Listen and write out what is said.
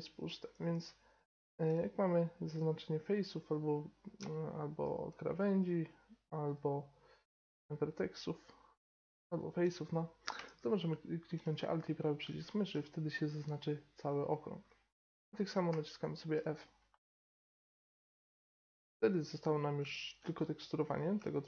spust, więc jak mamy zaznaczenie face'ów albo krawędzi, albo vertexów, albo face'ów, no to możemy kliknąć Alt i prawy przycisk myszy, wtedy się zaznaczy cały okrąg. Tak samo naciskamy sobie F. Wtedy zostało nam już tylko teksturowanie tego